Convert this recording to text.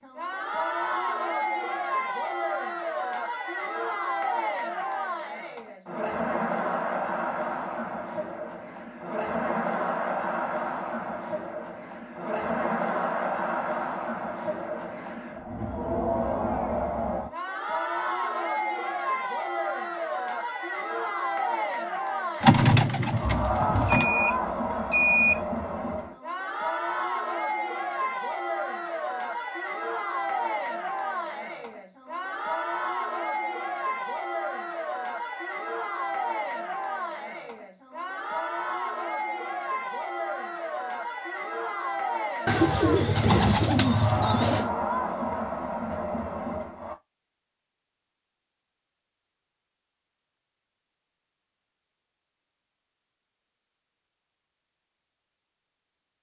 (no speech)